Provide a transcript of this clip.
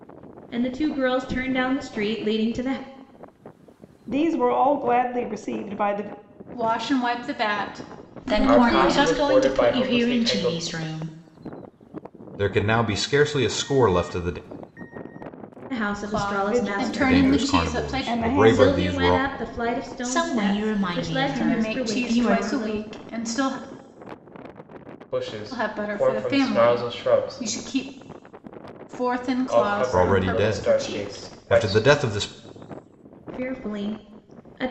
and the two girls turned down the street leading to the house. These were all gladly received by the... Wash and wipe the bat. Then Cornelius is going to put you here in Jimmy's room. There could now be scarcely a score left of the day. The house of Astralis master. And turning the keys upside down. The braver of these went up the flight of stone steps, you remind which led to make cheese twice a week, and still bushes. We'll have butter for the family. Snarls of shrubs. You should keep 4 thin claws. Already dead. After the death of this. Fearfully.